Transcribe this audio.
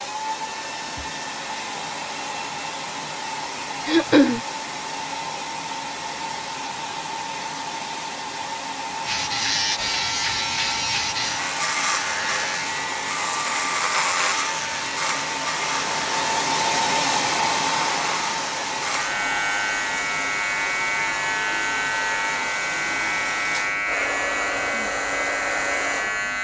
(no speech)